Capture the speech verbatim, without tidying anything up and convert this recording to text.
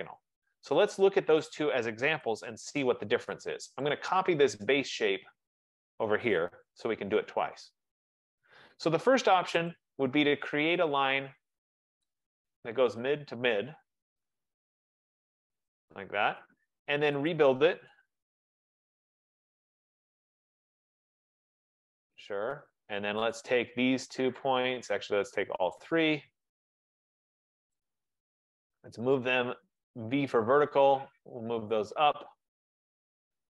So let's look at those two as examples and see what the difference is. I'm going to copy this base shape over here so we can do it twice. So the first option would be to create a line that goes mid to mid, like that, and then rebuild it. Sure. And then let's take these two points. Actually, let's take all three. Let's move them. V for vertical, we'll move those up.